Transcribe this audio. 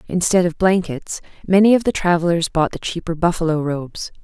Instead of blankets, many of the travelers bought the cheaper buffalo robes.